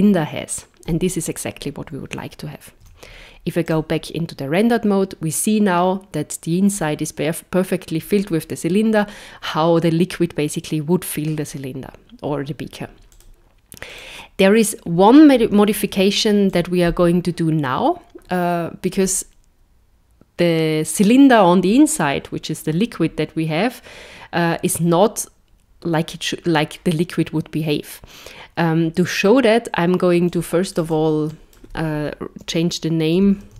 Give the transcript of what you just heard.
Blender has. And this is exactly what we would like to have. If I go back into the rendered mode, we see now that the inside is perfectly filled with the cylinder, how the liquid basically would fill the cylinder or the beaker. There is one modification that we are going to do now, because the cylinder on the inside, which is the liquid that we have, is not like the liquid would behave. To show that, I'm going to first of all change the name